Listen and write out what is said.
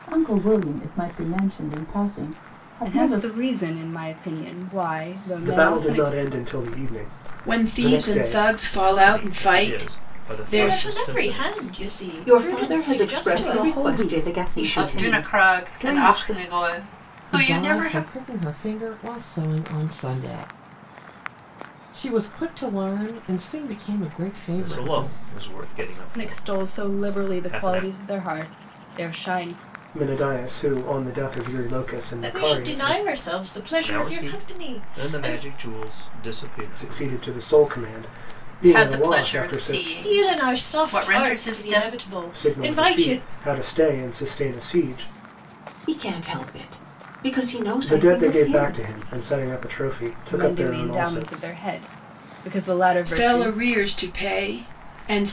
Uncle William, it might be mentioned in passing, and that's the reason, in my opinion, why the battle did not end until the evening. When thieves and thugs fall out and fight, there's every hand, you see. Your father has expressed a request he should Krog and Achnigoy, who you never have pricking her finger while sewing on Sunday. She was quick to learn and soon became a great favorite. This alone was worth getting up. And extols so liberally the qualities of their heart, their shine. Menedias, who, on the death of Eurylochus and Macarius, we should deny ourselves the pleasure of your company. And the magic jewels disappeared. Succeeded to the sole command. Being had the pleasure of steel in our soft hearts to the inevitable. Invited. How to stay and sustain a siege. He can't help it, because he knows the debt they gave back to him, and setting up a trophy, took up their own endowments of their head, because the latter virtues fell arrears to pay, and